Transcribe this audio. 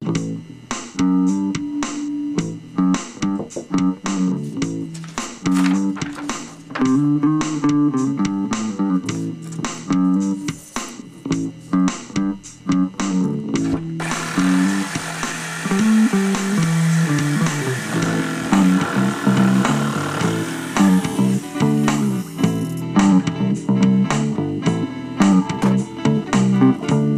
(no speech)